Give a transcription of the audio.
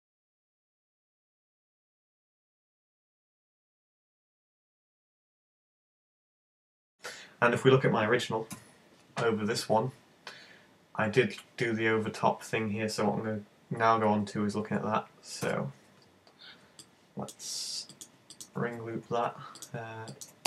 And if we look at my original over this one, I did do the over top thing here, so what I'm going to now go on to is looking at that. So let's ring loop that.